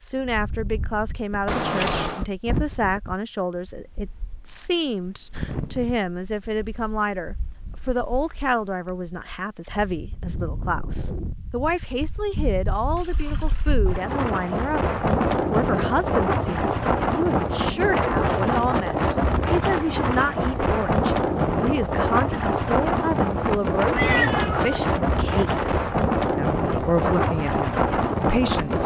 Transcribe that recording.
Soon after, Big Klaus came out of the church, and taking up the sack on his shoulders, it seemed to him as if it had become lighter, for the old cattle driver was not half as heavy as Little Klaus. The wife hastily hid all the beautiful food and the wine in the oven, for if her husband had seen it, he would be sure to ask what it all meant. He says we should not eat porridge, for he has conjured the whole oven full of roast meats and fish and cakes. Now, both looking at him. Patience,